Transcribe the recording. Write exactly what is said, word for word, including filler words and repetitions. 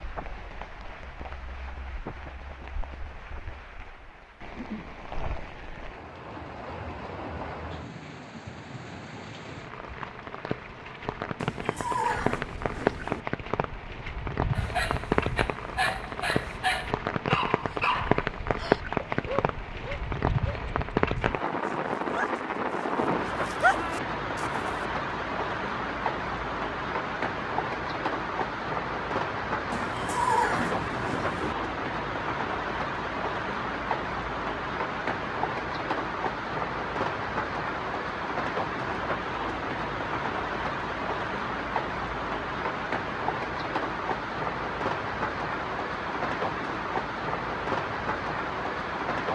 (no speech)